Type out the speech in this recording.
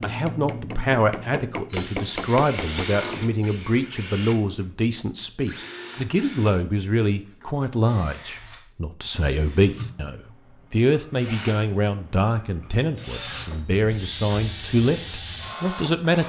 I have not the power adequately to describe them without committing a breach of the laws of decent speech. The Giddy Globe is really quite large, not to say obese, no. The Earth may be going round dark and tenantless and bearing the sign "To Let." What does it matter